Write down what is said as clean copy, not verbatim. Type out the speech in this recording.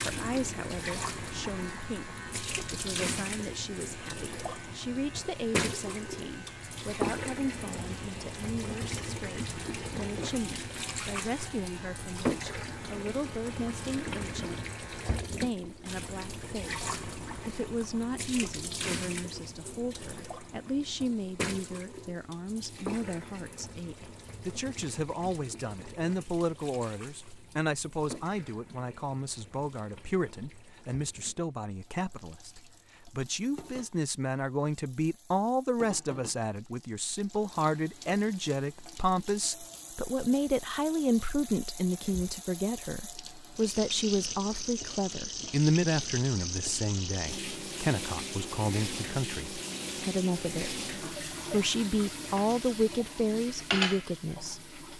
Her eyes, however, shone pink, which was a sign that she was happy. She reached the age of 17 without having fallen into any worse scrape than a chimney, by rescuing her from which a little bird-nesting urchin fame and a black face. If it was not easy for her nurses to hold her, at least she made neither their arms nor their hearts ache. The churches have always done it, and the political orators, and I suppose I do it when I call Mrs. Bogart a Puritan and Mr. Stowbody a capitalist. But you businessmen are going to beat all the rest of us at it with your simple-hearted, energetic, pompous... But what made it highly imprudent in the king to forget her was that she was awfully clever. In the mid-afternoon of this same day, Kennicott was called into the country. Had enough of it, for she beat all the wicked fairies in wickedness,